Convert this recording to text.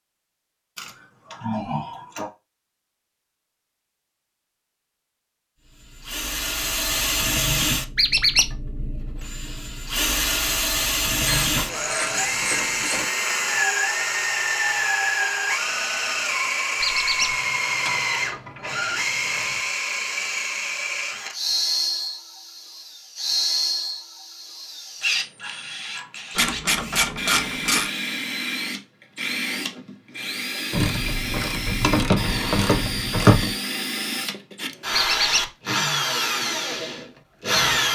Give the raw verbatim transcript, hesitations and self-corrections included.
(no speech)